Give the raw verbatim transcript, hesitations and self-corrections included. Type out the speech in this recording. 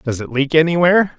Does it leak anywhere?